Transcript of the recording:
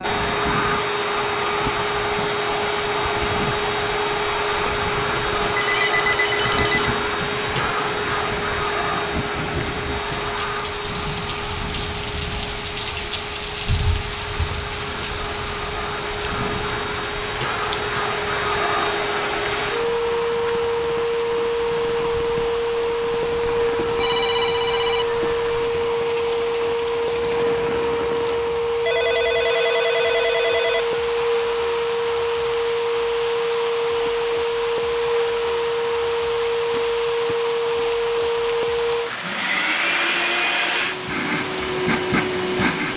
(no speech)